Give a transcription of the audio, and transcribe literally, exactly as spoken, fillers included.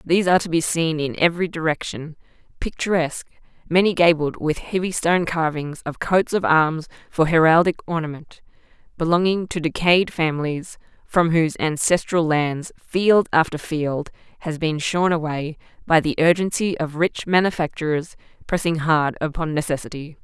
These are to be seen in every direction, picturesque, many gabled with heavy stone carvings of coats of arms for heraldic ornament, belonging to decayed families from whose ancestral lands field after field has been shorn away by the urgency of rich manufacturers pressing hard upon necessity.